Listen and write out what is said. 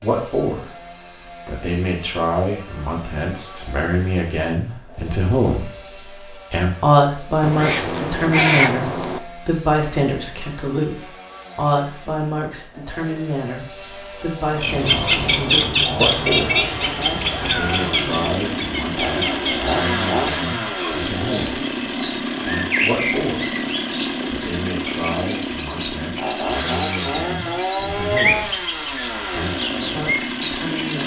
What for? That they may try a month hence to marry me again? And to whom? Awed by Mark's determined manner, the bystanders kept aloof. What for? That they may try a month hence to marry me again? And to whom? What for? That they may try a month hence to marry me again? And to whom? Mark's determined manner.